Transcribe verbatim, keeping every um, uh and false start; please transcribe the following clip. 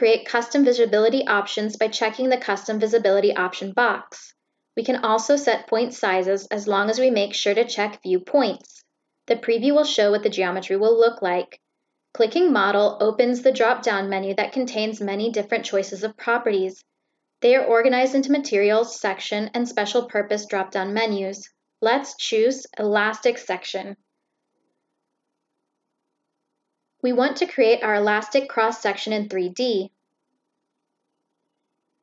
create custom visibility options by checking the Custom Visibility option box. We can also set point sizes as long as we make sure to check View Points. The preview will show what the geometry will look like. Clicking Model opens the drop-down menu that contains many different choices of properties. They are organized into Materials, Section, and Special Purpose drop-down menus. Let's choose Elastic Section. We want to create our elastic cross-section in three D.